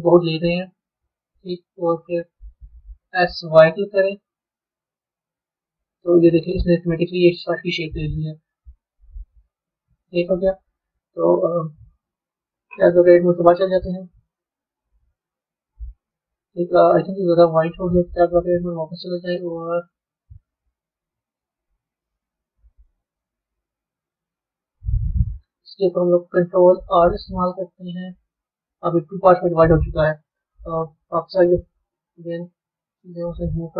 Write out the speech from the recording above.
Board ले रहे हैं, ठीक, और फिर SY क्लिक करें तो ये देखिए इसने ऑटोमेटिकली ये सर्कल की शेप दे दी है, ठीक हो गया। तो कैलकुलेट मोड पर चल जाते हैं, ठीक, आई थिंक ज़्यादा वाइट हो गया, कैलकुलेट मोड वापस चला जाए और इसके ऊपर हम लोग कंट्रोल R इस्तेमाल करते हैं। अभी 2 पार्ट में डिवाइड हो चुका है, आप चाहिए